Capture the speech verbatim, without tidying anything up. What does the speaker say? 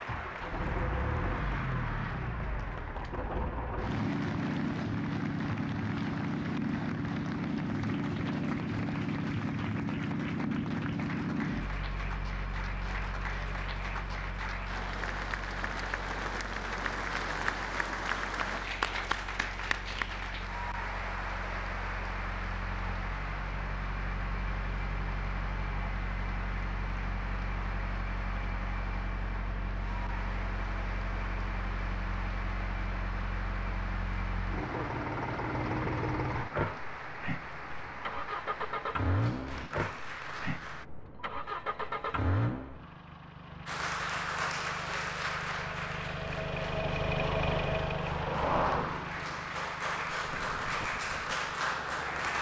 (no speech)